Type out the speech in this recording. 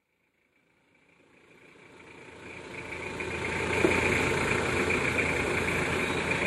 (no speech)